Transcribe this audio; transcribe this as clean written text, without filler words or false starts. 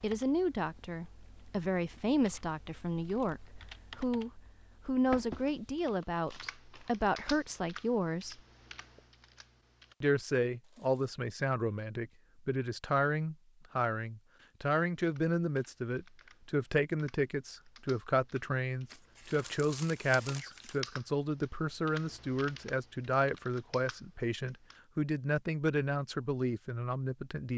It is a new doctor, a very famous doctor from New York, who knows a great deal about hurts like yours." I dare say all this may sound romantic, but it is tiring to have been in the midst of it, to have taken the tickets, to have caught the trains, to have chosen the cabins, to have consulted the purser and the stewards as to diet for the quiescent patient, who did nothing but announce her belief in an omnipotent